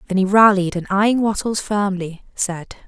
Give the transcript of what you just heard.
Then he rallied and, eyeing Wattles firmly, said,